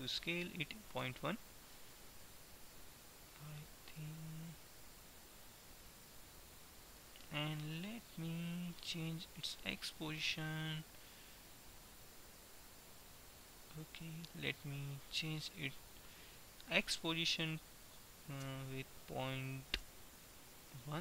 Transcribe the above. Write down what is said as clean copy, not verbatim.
to scale it 0.1. I think, and let me change its X position. Okay, let me change its X position with 0.1.